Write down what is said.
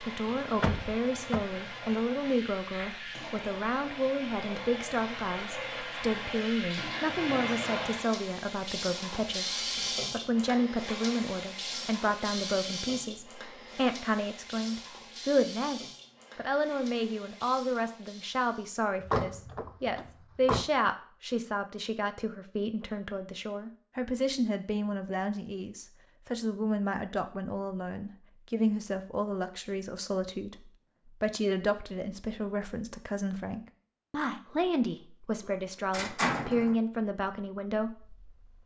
The door opened very slowly, and the little Negro girl, with a round woolly head and big startled eyes, stood peering in. Nothing more was said to Sylvia about the broken pitcher, but when Jenny put the room in order and brought down the broken pieces, Aunt Connie exclaimed, "Good Maggie! But Elinor Mayhew and all the rest of them shall be sorry for this. Yes, they shall," she sobbed as she got to her feet and turned toward the shore. Her position had been one of lounging ease, such as a woman might adopt when all alone, giving herself all the luxuries of solitude. But she had adopted it in special reference to Cousin Frank. "My landy!" whispered Estralla, peering in from the balcony window.